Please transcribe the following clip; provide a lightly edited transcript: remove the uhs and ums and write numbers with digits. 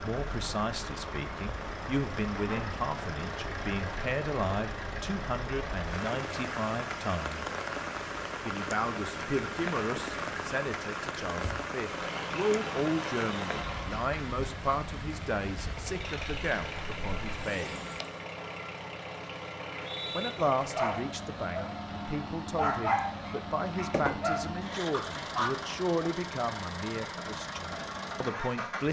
More precisely speaking, you have been within half an inch of being paired alive 295 times. Filibalgus Pirtimorus, senator to Charles V, ruled all Germany, lying most part of his days sick of the gout upon his bed. When at last he reached the bank, people told him that by his baptism in Jordan he would surely become a mere Christian. The point